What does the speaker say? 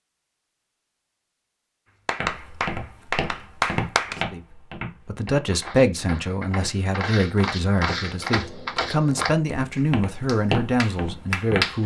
But the Duchess begged Sancho, unless he had a very great desire to go to sleep, to come and spend the afternoon with her and her damsels in a very cool